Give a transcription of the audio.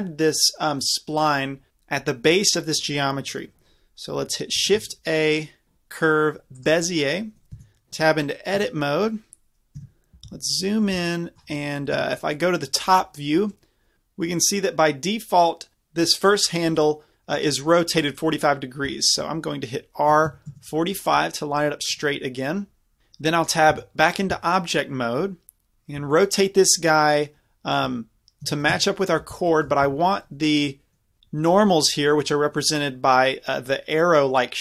this spline at the base of this geometry. So let's hit Shift A, curve Bezier, tab into edit mode. Let's zoom in, and if I go to the top view, we can see that by default this first handle is rotated 45 degrees. So I'm going to hit R45 to line it up straight again. Then I'll tab back into object mode and rotate this guy to match up with our chord, but I want the normals here, which are represented by the arrow-like